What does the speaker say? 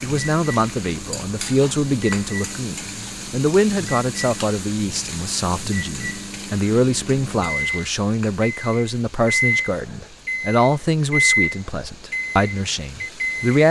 It was now the month of April, and the fields were beginning to look green, and the wind had got itself out of the east and was soft and genial, and the early spring flowers were showing their bright colors in the parsonage garden, and all things were sweet and pleasant, pride nor shame. The